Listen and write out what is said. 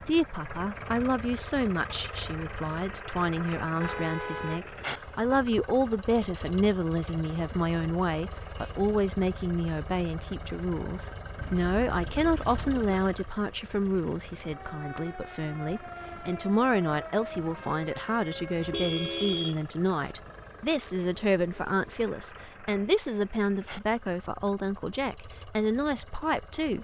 "Dear papa, I love you so much," she replied, twining her arms round his neck. "I love you all the better for never letting me have my own way, but always making me obey and keep to rules." "No, I cannot often allow a departure from rules," he said kindly but firmly, "and tomorrow night Elsie will find it harder to go to bed in season than tonight. This is a turban for Aunt Phillis, and this is a pound of tobacco for old Uncle Jack, and a nice pipe too.